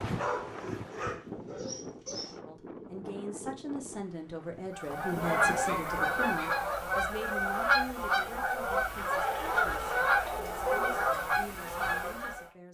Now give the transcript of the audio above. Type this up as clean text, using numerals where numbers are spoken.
and gained such an ascendant over Edred, who had succeeded to the throne, as made him not only the director of the princess' palace, but as well as the affairs